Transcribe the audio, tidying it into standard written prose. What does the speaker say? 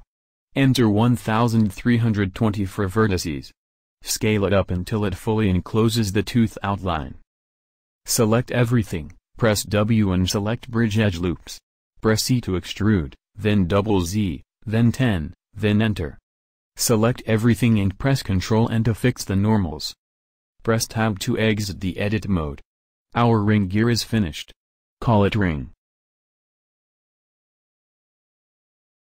Enter 1324 vertices. Scale it up until it fully encloses the tooth outline. Select everything, press W and select Bridge Edge Loops. Press E to extrude, then double Z, then 10, then Enter. Select everything and press Ctrl N to fix the normals. Press Tab to exit the edit mode. Our ring gear is finished. Call it ring.